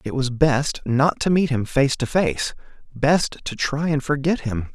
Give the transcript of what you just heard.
It was best not to meet him face to face, best to try and forget him.